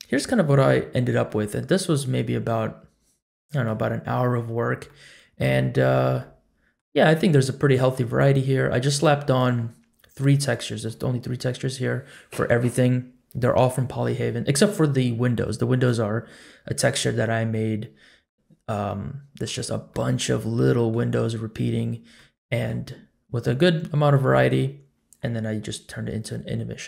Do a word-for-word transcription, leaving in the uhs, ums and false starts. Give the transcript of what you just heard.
here's kind of what I ended up with. And this was maybe about, I don't know, about an hour of work. And uh, yeah, I think there's a pretty healthy variety here. I just slapped on three textures. There's only three textures here for everything. They're all from Polyhaven, except for the windows. The windows are a texture that I made. Um, there's just a bunch of little windows repeating and with a good amount of variety. And then I just turned it into an image.